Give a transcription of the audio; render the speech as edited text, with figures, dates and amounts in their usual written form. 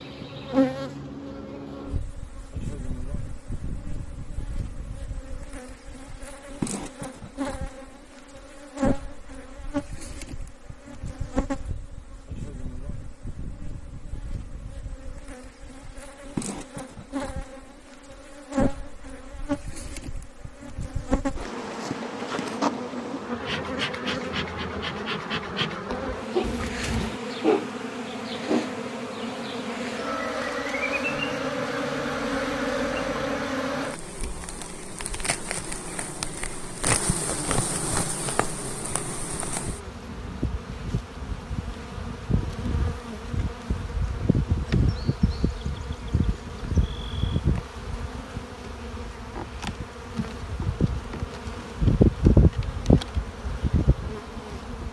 (no speech)